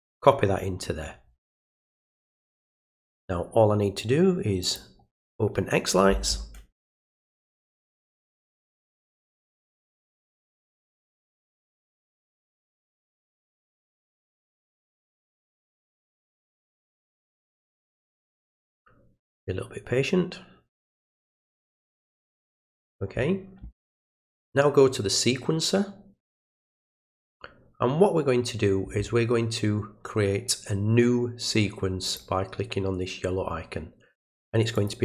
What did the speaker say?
copy that into there. Now all I need to do is open Xlights, be a little bit patient. Okay, now go to the sequencer, and what we're going to do is we're going to create a new sequence by clicking on this yellow icon, and it's going to be